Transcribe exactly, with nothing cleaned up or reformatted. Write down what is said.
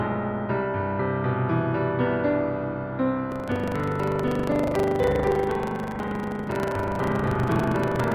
(no speech)